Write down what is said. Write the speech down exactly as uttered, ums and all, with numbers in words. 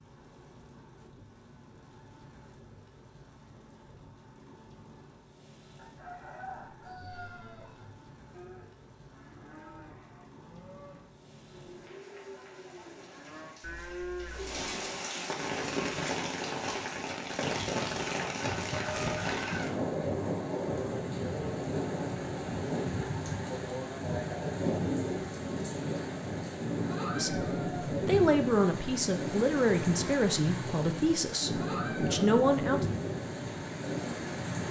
They labor on a piece of literary conspiracy called a thesis, which no one out